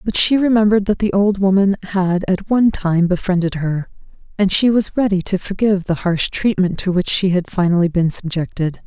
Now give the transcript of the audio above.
But she remembered that the old woman had at one time befriended her, and she was ready to forgive the harsh treatment to which she had finally been subjected.